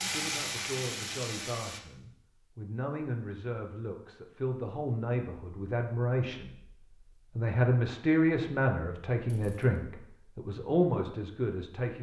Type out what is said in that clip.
Given out the door of the Jolly Bargeman, with knowing and reserved looks that filled the whole neighbourhood with admiration, and they had a mysterious manner of taking their drink that was almost as good as taking